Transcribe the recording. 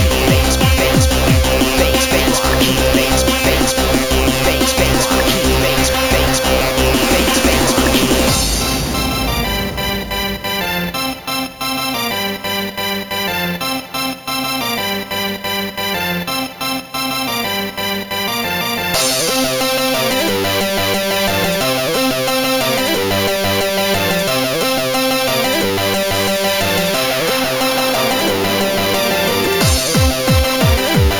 (no speech)